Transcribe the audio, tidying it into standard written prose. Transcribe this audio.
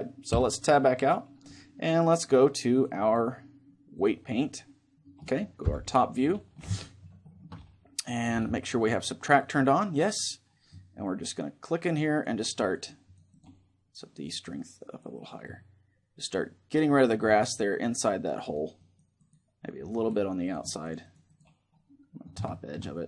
So let's tab back out and let's go to our weight paint. Okay, go to our top view and make sure we have subtract turned on. Yes. And we're just going to click in here and just start, set the strength up a little higher. Just start getting rid of the grass there inside that hole. Maybe a little bit on the outside, on the top edge of it.